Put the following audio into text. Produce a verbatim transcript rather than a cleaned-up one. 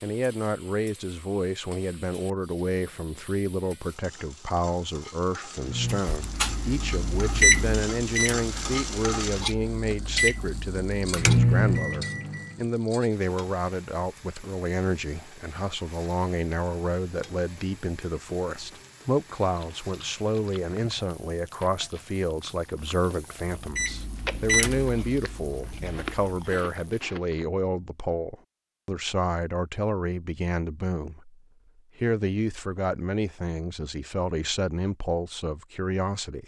and he had not raised his voice when he had been ordered away from three little protective piles of earth and stone, each of which had been an engineering feat worthy of being made sacred to the name of his grandmother. In the morning they were routed out with early energy and hustled along a narrow road that led deep into the forest. Smoke clouds went slowly and insolently across the fields like observant phantoms. They were new and beautiful, and the color bearer habitually oiled the pole. On the other side, artillery began to boom. Here the youth forgot many things as he felt a sudden impulse of curiosity.